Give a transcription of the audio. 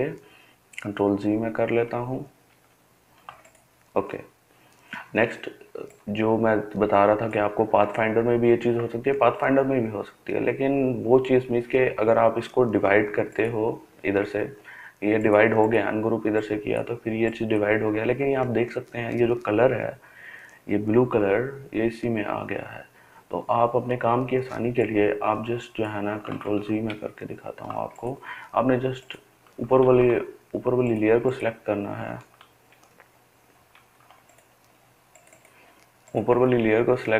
Control जी में कर लेता हूँ। ओके, नेक्स्ट जो मैं बता रहा था कि आपको पाथफाइंडर में भी ये चीज़ हो सकती है, पाथफाइंडर में भी हो सकती है, लेकिन वो चीज़ मीन्स के अगर आप इसको डिवाइड करते हो, इधर से ये डिवाइड हो गया, अनग्रुप इधर से किया तो फिर ये चीज़ डिवाइड हो गया, लेकिन ये आप देख सकते हैं ये जो कलर है, ये ब्लू कलर, ये इसी में आ गया है। तो आप अपने काम की आसानी के लिए आप जस्ट जो है ना कंट्रोल जी में करके दिखाता हूँ आपको। आपने जस्ट ऊपर वाली लेयर को सिलेक्ट करना है, ऊपर वाली लेयर को सिलेक्ट